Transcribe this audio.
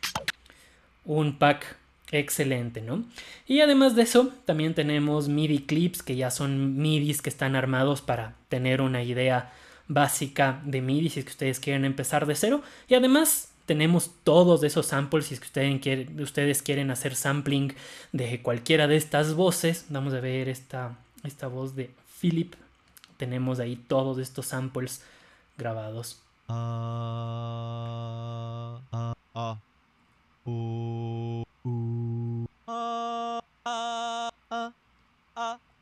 un pack excelente, ¿no? Y además de eso, también tenemos MIDI clips, que ya son MIDIs que están armados para tener una idea básica de MIDI si es que ustedes quieren empezar de cero. Y además tenemos todos esos samples si es que ustedes quieren hacer sampling de cualquiera de estas voces. Vamos a ver esta voz de Philip. Tenemos ahí todos estos samples grabados.